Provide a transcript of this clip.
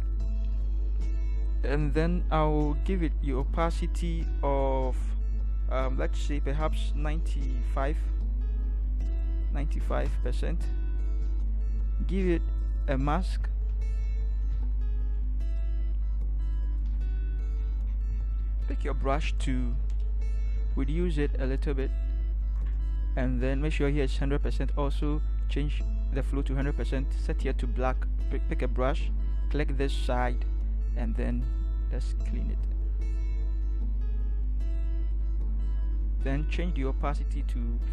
and then I'll give it the opacity of let's say perhaps 95%. Give it a mask, pick your brush to reduce it a little bit, and then make sure here it's 100%. Also change the flow to 100%, set here to black, pick a brush, click this side, and then let's clean it. Then change the opacity to